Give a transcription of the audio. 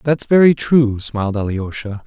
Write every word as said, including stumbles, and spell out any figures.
That's very true, smiled Alyosha.